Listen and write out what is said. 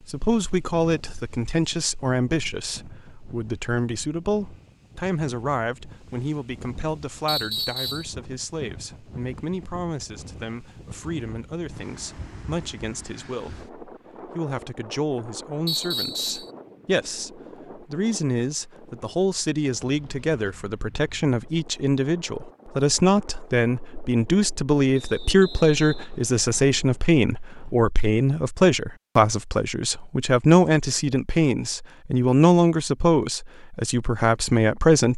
Suppose we call it the contentious or ambitious. Would the term be suitable? Time has arrived when he will be compelled to flatter divers of his slaves, and make many promises to them of freedom and other things, much against his will. He will have to cajole his own servants. Yes, the reason is that the whole city is leagued together for the protection of each individual. Let us not, then, be induced to believe that pure pleasure is the cessation of pain, or pain of pleasure, class of pleasures, which have no antecedent pains, and you will no longer suppose, as you perhaps may at present,